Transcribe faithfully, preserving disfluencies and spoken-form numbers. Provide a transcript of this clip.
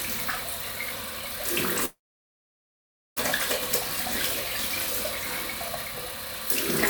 (no speech)